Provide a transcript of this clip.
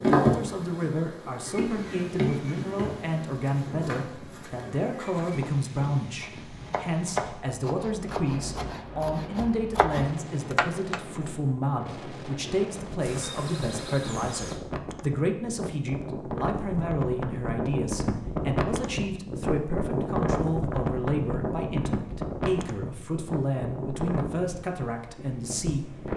Waters of the river are so permeated with mineral and organic matter that their color becomes brownish. Hence, as the waters decrease, on inundated lands is deposited fruitful mud, which takes the place of the best fertilizer. The greatness of Egypt lay primarily in her ideas, and was achieved through a perfect control over labor by intellect. Acre of fruitful land between the first cataract and the sea